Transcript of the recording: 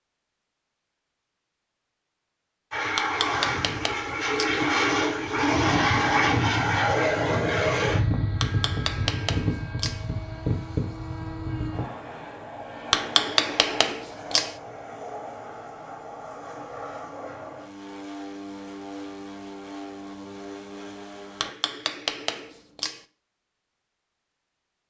(no speech)